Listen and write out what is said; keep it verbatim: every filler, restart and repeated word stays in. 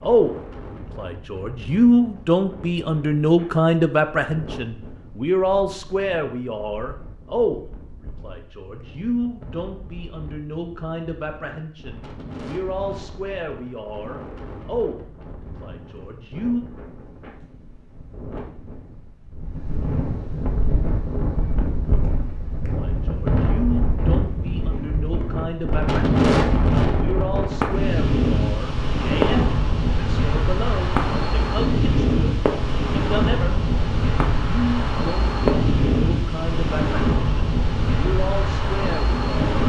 "Oh," replied George, "you don't be under no kind of apprehension. We're all square, we are." "Oh," replied George, "you don't be under no kind of apprehension. We're all square, we are." "Oh," replied George, "you..." replied George, "you don't be under no kind of apprehension. We're all square, we are." "Yeah, square below. The coach is good. You've done ever." "You don't be under no kind of apprehension. We're all square, we are."